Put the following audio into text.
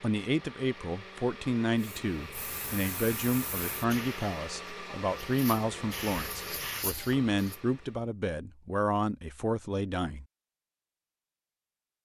On the 8th of April, 1492, in a bedroom of the Carnegie Palace, about 3 miles from Florence, were 3 men grouped about a bed whereon a 4th lay dying.